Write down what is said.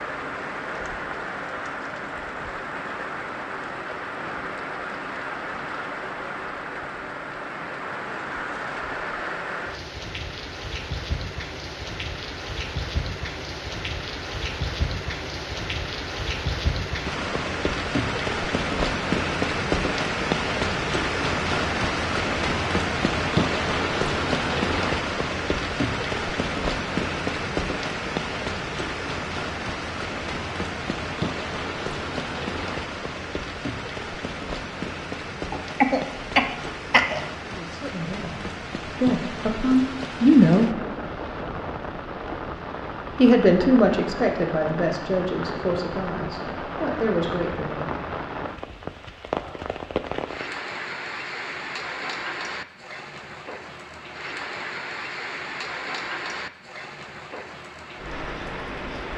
You know. He had been too much expected by the best judges for surprise, but there was great reward.